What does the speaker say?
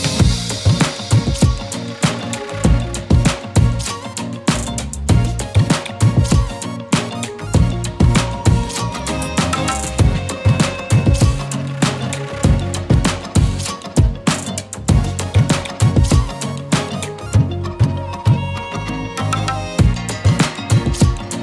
(no speech)